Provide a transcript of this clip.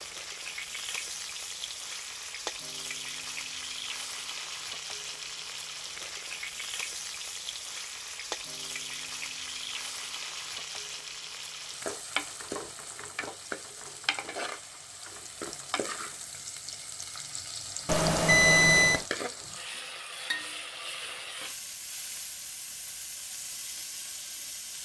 (no speech)